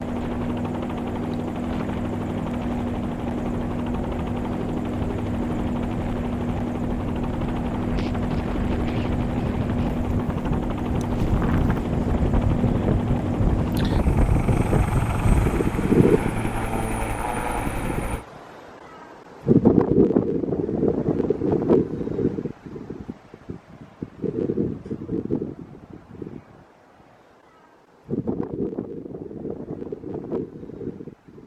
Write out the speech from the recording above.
(no speech)